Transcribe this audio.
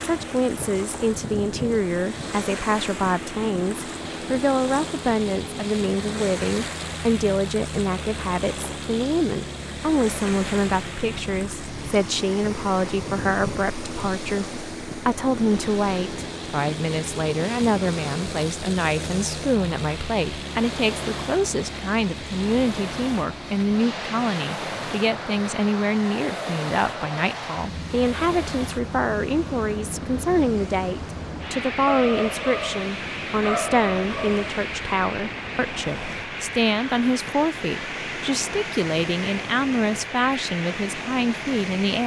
Such glimpses into the interior as a passerby obtains reveal a rough abundance of the means of living and diligent and active habits in the women. "Only someone come about the pictures," said she in apology for her abrupt departure. "I told him to wait." 5 minutes later, another man placed a knife and spoon at my plate, and it takes the closest kind of community teamwork in the new colony to get things anywhere near cleaned up by nightfall. The inhabitants refer inquiries concerning the date to the following inscription on a stone in the church tower. Urchin stand on his forefeet, gesticulating in amorous fashion with his hind feet in the air.